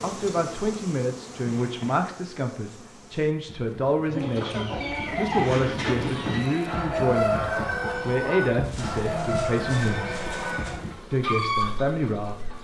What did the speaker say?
After about 20 minutes, during which Mike's discomfort changed to a dull resignation, Mr. Wallace suggested to move to the drawing room, where Ada, he said, would play some hymns. Her guest and family row